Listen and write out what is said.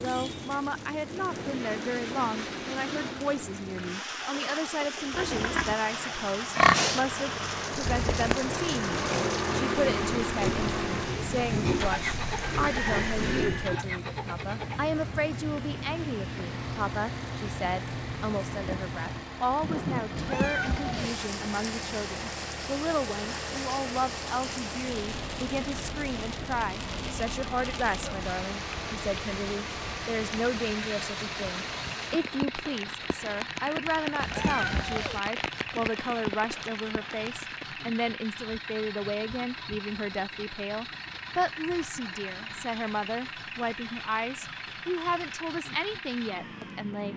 Though, Mama, I had not been there very long when I heard voices near me, on the other side of some bushes that I suppose must have prevented them from seeing me. She put it into his head instantly, saying with a blush, I did not know you would care to read it, Papa. I am afraid you will be angry with me, Papa, she said, almost under her breath. All was now terror and confusion among the children. The little ones, who all loved Elsie dearly, began to scream and cry. Set your heart at rest, my darling, he said tenderly. There is no danger of such a thing. If you please, sir, I would rather not tell, she replied, while the color rushed over her face, and then instantly faded away again, leaving her deathly pale. But Lucy, dear, said her mother, wiping her eyes, you haven't told us anything yet, and lay